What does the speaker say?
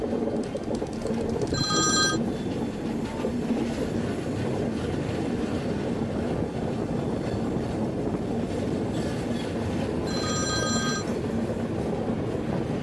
(no speech)